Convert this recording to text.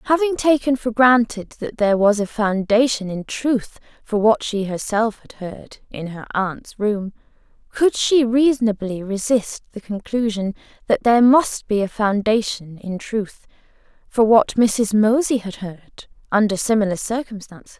Having taken for granted that there was a foundation in truth for what she herself had heard in her aunt's room, could she reasonably resist the conclusion that there must be a foundation in truth for what Mrs. Mosey had heard under similar circumstances?